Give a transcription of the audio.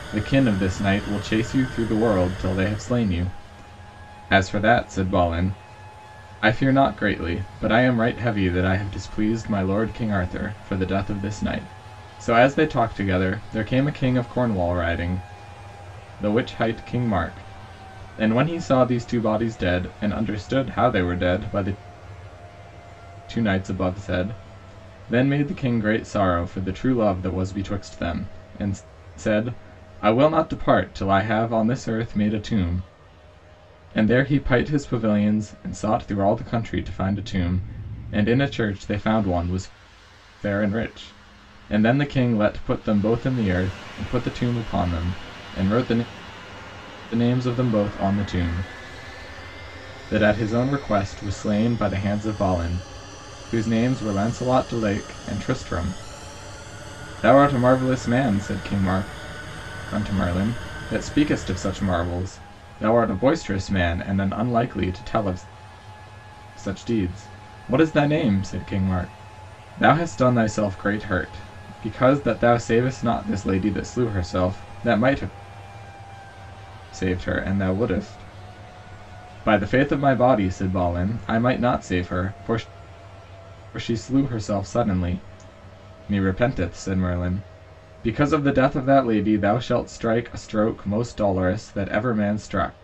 The kin of this knight will chase you through the world till they have slain you. As for that, said Balin, I fear not greatly, but I am right heavy that I have displeased my lord King Arthur for the death of this knight. So as they talked together, there came a king of Cornwall riding, the which hight King Mark. And when he saw these two bodies dead, and understood how they were dead by the two knights above said, then made the king great sorrow for the true love that was betwixt them, and said, I will not depart till I have on this earth made a tomb. And there he pight his pavilions, and sought through all the country to find a tomb, and in a church they found one was fair and rich. And then the king let put them both in the earth, and put the tomb upon them, and wrote the names of them both on the tomb, that at his own request was slain by the hands of Balin, whose names were Launcelot de Lake and Tristram. Thou art a marvellous man, said King Mark unto Merlin, that speakest of such marvels. Thou art a boisterous man, and an unlikely to tell of such deeds. What is thy name? said King Mark. Thou hast done thyself great hurt, because that thou savest not this lady that slew herself, that might have saved her, and thou wouldest. By the faith of my body, said Balin, I might not save her, for she slew herself suddenly. Me repenteth, said Merlin. Because of the death of that lady thou shalt strike a stroke most dolorous that ever man struck.